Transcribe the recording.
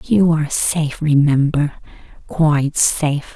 You are safe, remember, quite safe.